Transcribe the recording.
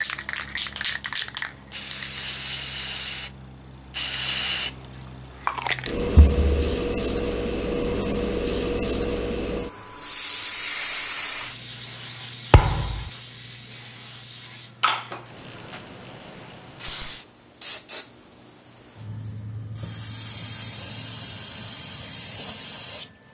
(no speech)